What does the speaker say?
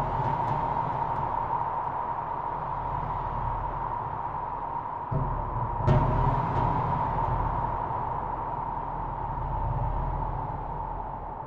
(no speech)